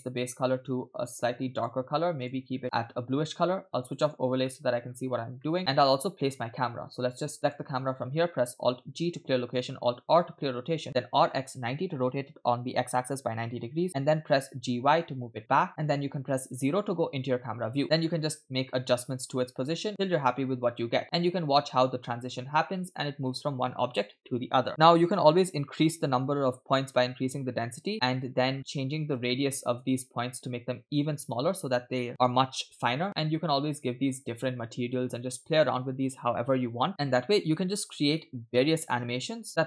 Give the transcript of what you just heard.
the base color to a slightly darker color, maybe keep it at a bluish color. I'll switch off overlay so that I can see what I'm doing, and I'll also place my camera. So let's just select the camera from here, press Alt G to clear location, Alt R to clear rotation, then RX 90 to rotate it on the X-axis by 90 degrees, and then press GY to move it back, and then you can press 0 to go into your camera view. Then you can just make adjustments to its position till you're happy with what you get, and you can watch how the transition happens and it moves from one object to the other. Now you can always increase the number of points by increasing the density and then changing the radius of these points to make them even smaller so that they are much finer, and you can always give these different materials and just play around with these however you want, and that way you can just create various animations that